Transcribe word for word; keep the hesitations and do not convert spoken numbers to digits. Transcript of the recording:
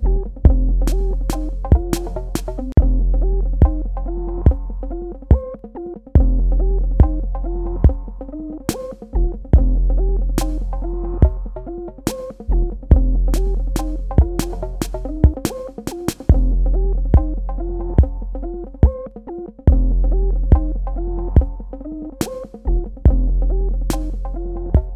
(no speech)